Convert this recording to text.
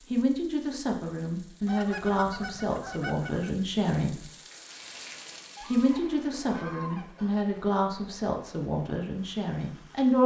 He went into the supper room and had a glass of seltzer water and sherry. And Nora